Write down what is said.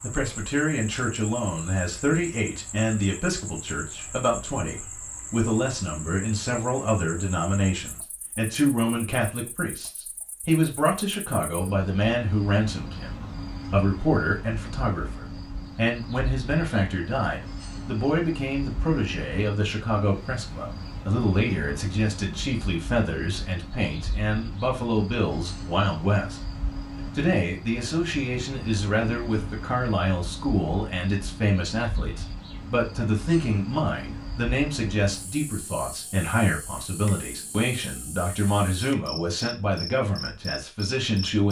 The Presbyterian Church alone has 38 and the Episcopal Church about 20, with a less number in several other denominations, and 2 Roman Catholic priests. He was brought to Chicago by the man who ransomed him, a reporter and photographer, and when his benefactor died, the boy became the protege of the Chicago Press Club. A little later it suggested chiefly feathers and paint and Buffalo Bill's Wild West. Today, the association is rather with the Carlisle School and its famous athletes, but to the thinking mind, the name suggests deeper thoughts and higher possibilities. Dr. Montezuma was sent by the government as physician to